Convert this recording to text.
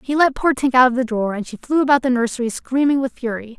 He let poor Tink out of the drawer, and she flew about the nursery screaming with fury.